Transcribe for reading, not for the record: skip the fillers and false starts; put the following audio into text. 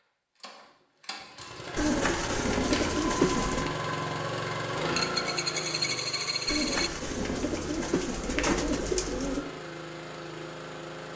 (no speech)